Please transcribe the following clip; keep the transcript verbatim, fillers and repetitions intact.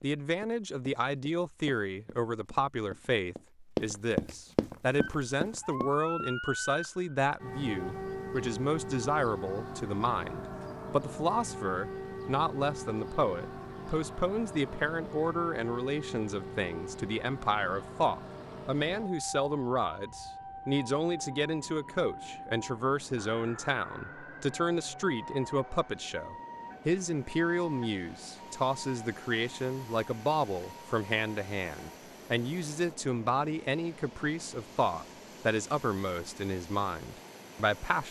The advantage of the ideal theory over the popular faith is this, that it presents the world in precisely that view which is most desirable to the mind. But the philosopher, not less than the poet, postpones the apparent order and relations of things to the empire of thought. A man who seldom rides needs only to get into a coach and traverse his own town to turn the street into a puppet show. His imperial muse tosses the creation like a bauble from hand to hand and uses it to embody any caprice of thought that is uppermost in his mind. By